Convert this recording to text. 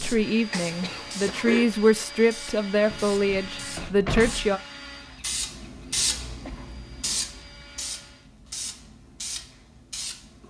sultry evening. The trees were stripped of their foliage. The churchyard